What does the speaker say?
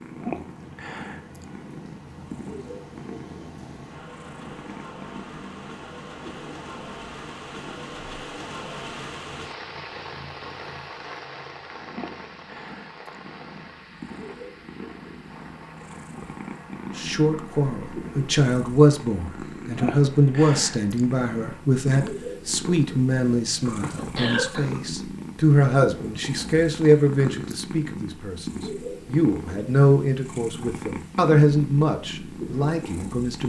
Short quarrel. A child was born, and her husband was standing by her with that sweet, manly smile on his face. To her husband, she scarcely ever ventured to speak of these persons. Ewell had no intercourse with them. Father hasn't much liking for Mr.